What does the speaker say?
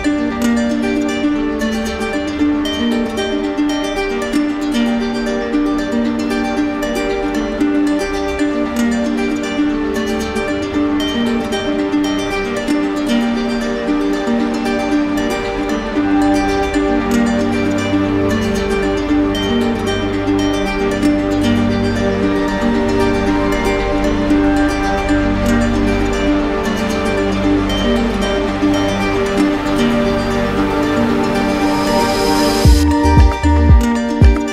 (no speech)